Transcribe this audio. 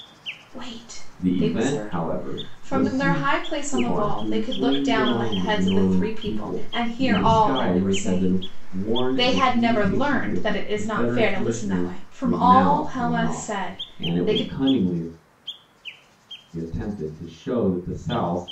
Wait. The event, however, from their high place on the wall, they could look down on the heads of the 3 people and hear all that they were saying. They had never learned that it is not fair to listen that way. From all Helma said, they could cunningly attempted to show that the South